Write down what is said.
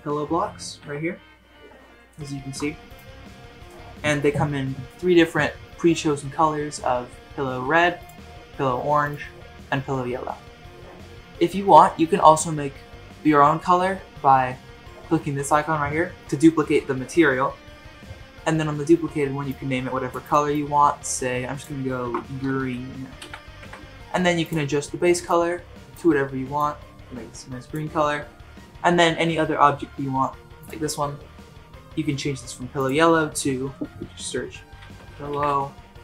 pillow blocks right here, as you can see. And they come in 3 different pre-chosen colors of pillow red, pillow orange, and pillow yellow. If you want, you can also make your own color by clicking this icon right here to duplicate the material. And then on the duplicated one, you can name it whatever color you want. Say, I'm just gonna go green. And then you can adjust the base color to whatever you want. Make this a nice green color. And then any other object you want, like this one, you can change this from pillow yellow to, just search pillow